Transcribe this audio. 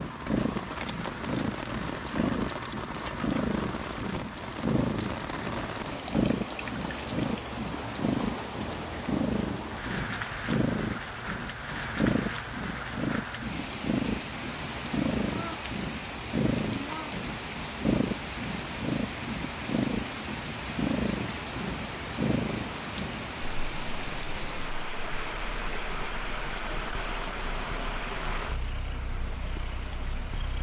(no speech)